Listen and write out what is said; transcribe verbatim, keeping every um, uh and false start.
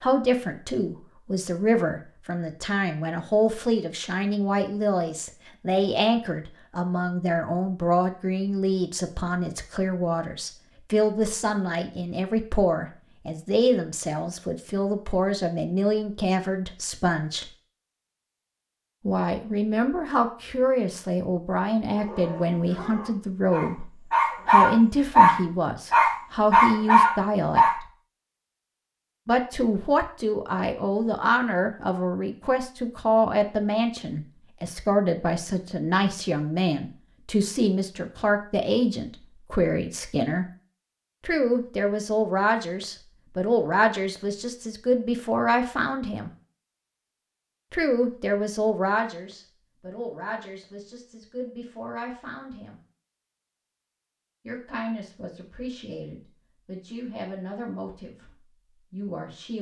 How different, too, was the river from the time when a whole fleet of shining white lilies lay anchored among their own broad green leaves upon its clear waters, filled with sunlight in every pore, as they themselves would fill the pores of a million-cavered sponge. Why, remember how curiously O'Brien acted when we hunted the road, how indifferent he was, how he used dialect. But to what do I owe the honor of a request to call at the mansion, escorted by such a nice young man, to see Mister Clark the agent? Queried Skinner. True, there was old Rogers, but old Rogers was just as good before I found him. True, there was old Rogers, but old Rogers was just as good before I found him. Your kindness was appreciated, but you have another motive. You are shielded.